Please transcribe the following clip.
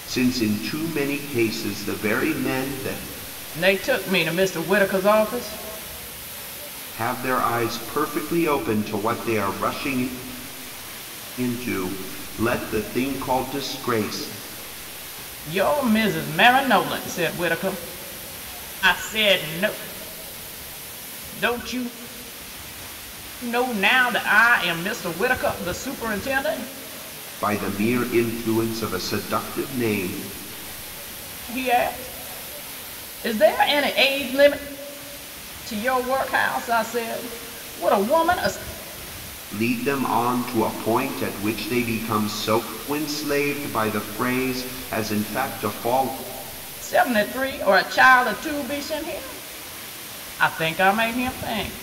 since in too many cases the very men that they took me to Mr. Whitaker's office have their eyes perfectly open to what they are rushing into, let the thing called disgrace. You're Mrs. Mary Nolan, said Whitaker. I said no. Don't you know now that I am Mr. Whitaker, the superintendent? By the mere influence of a seductive name, he asked. Is there any age limit to your workhouse? I said. Would a woman lead them on to a point at which they become so enslaved by the phrase as in fact to fall 73 or a child of 2 be sent here? I think I made him think.